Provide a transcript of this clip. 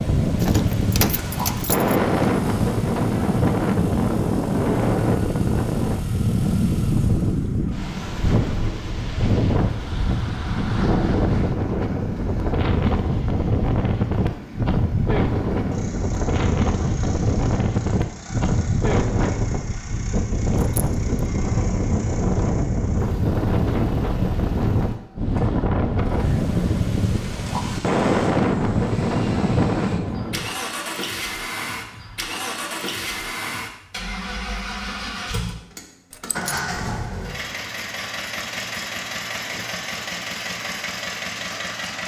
(no speech)